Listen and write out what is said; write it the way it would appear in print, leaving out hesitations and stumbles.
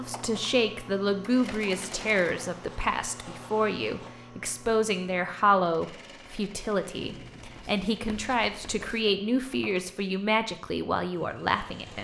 to shake the lugubrious terrors of the past before you, exposing their hollow futility, and he contrives to create new fears for you magically while you are laughing at him.